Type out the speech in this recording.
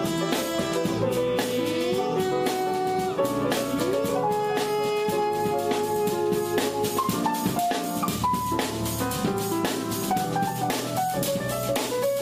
(no speech)